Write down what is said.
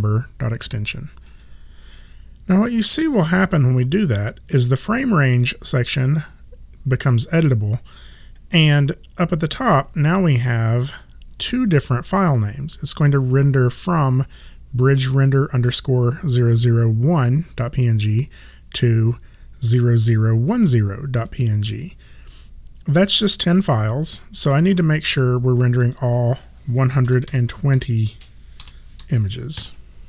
number.extension. Now what you see will happen when we do that is the frame range section becomes editable, and up at the top now we have two different file names. It's going to render from bridgerender_001.png to 0010.png. That's just 10 files, so I need to make sure we're rendering all 120 images.